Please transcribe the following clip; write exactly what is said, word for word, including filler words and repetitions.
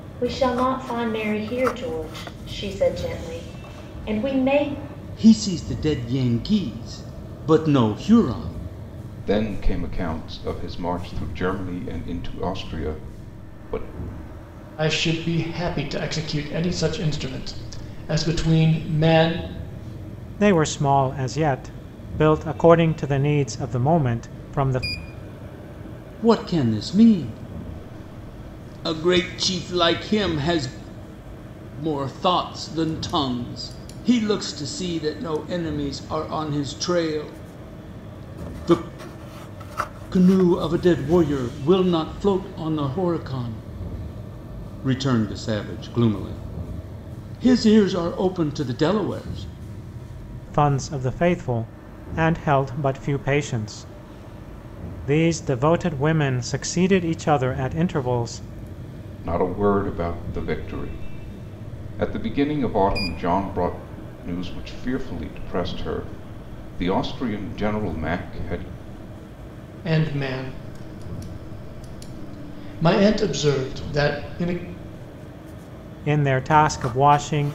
"We shall not find Mary here, George," she said gently. "And we may..." He sees the dead Yengeese, but no Huron. Then came accounts of his march through Germany and into Austria, but... "I should be happy to execute any such instrument, as between man..." They were small as yet, built according to the needs of the moment from the... What can this mean? A great chief like him has more thoughts than tongues. He looks to see that no enemies are on his trail. The canoe of a dead warrior will not float on the Horicon, returned the savage gloomily. His ears are open to the Delawares. Funds of the faithful, and held but few patients. These devoted women succeeded each other at intervals. Not a word about the victory. At the beginning of autumn, John brought news which fearfully depressed her. The Austrian General Mack had... And man. My aunt observed that in a... In their task of washing